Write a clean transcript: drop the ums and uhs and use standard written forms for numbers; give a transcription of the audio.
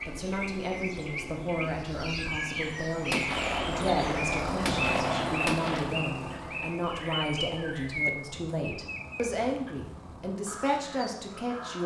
But surmounting everything is the horror at your own possible failure, the dread that Mr. Clinton should be commanded on, and not rise to energy till it was too late. He was angry and dispatched us to catch you.